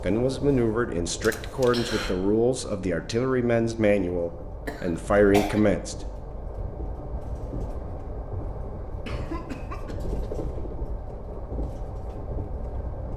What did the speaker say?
Finn was maneuvered in strict accordance with the rules of the Artilleryman's Manual, and firing commenced.